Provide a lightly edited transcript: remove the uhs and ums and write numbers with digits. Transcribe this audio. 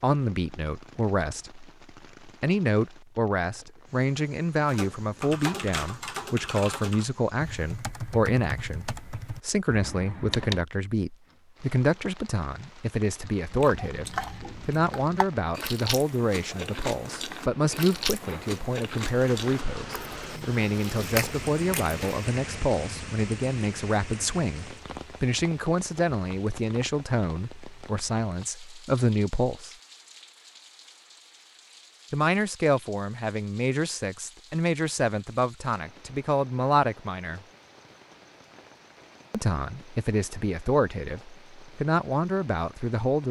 on the beat note or rest. Any note or rest ranging in value from a full beat down, which calls for musical action or inaction, synchronously with the conductor's beat. The conductor's baton, if it is to be authoritative, cannot wander about through the whole duration of the pulse, but must move quickly to a point of comparative repose, remaining until just before the arrival of the next pulse when it again makes a rapid swing, finishing coincidentally with the initial tone, or silence, of the new pulse. The minor scale form having major 6th and major 7th above tonic to be called melodic minor. The baton, if it is to be authoritative, cannot wander about through the whole